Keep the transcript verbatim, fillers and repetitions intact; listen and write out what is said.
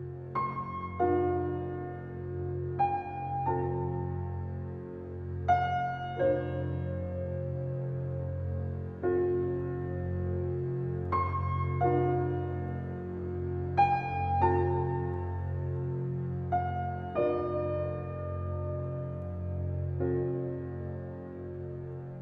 (no speech)